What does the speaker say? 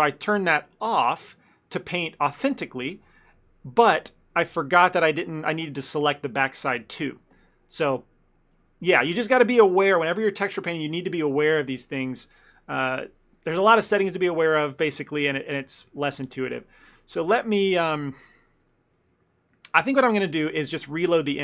I turned that off to paint authentically, but I forgot that I needed to select the backside too. So yeah, you just got to be aware whenever you're texture painting, you need to be aware of these things. There's a lot of settings to be aware of basically, and it's less intuitive. So let me, I think what I'm going to do is just reload the